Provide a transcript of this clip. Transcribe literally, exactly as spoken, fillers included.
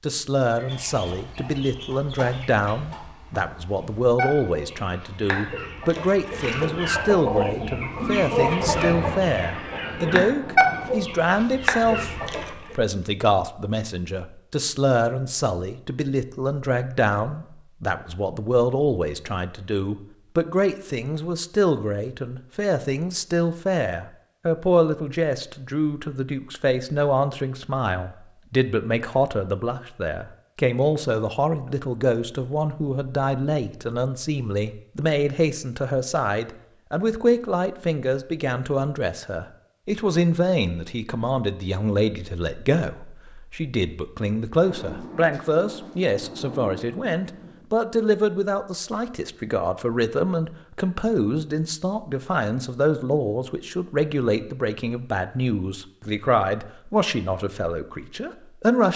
to slur and sully, to belittle and drag down. That was what the world always tried to do. But great things were still great, and fair things still fair. "The Duke? He's drowned himself," presently gasped the messenger. To slur and sully, to belittle and drag down. That was what the world always tried to do. But great things were still great, and fair things still fair. Her poor little jest drew to the Duke's face no answering smile, did but make hotter the blush there. Came also the horrid little ghost of one who had died late and unseemly. The maid hastened to her side, and with quick light fingers began to undress her. It was in vain that he commanded the young lady to let go. She did but cling the closer. Blank verse, yes, so far as it went, but delivered without the slightest regard for rhythm, and composed in stark defiance of those laws which should regulate the breaking of bad news. He cried, was she not a fellow creature? And rushed